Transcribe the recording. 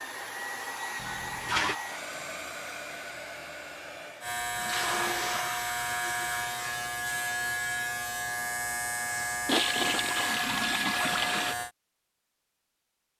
(no speech)